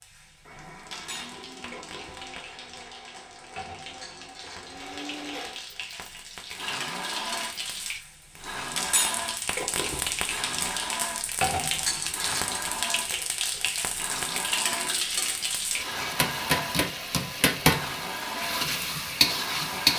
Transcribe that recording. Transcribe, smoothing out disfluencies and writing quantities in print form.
(no speech)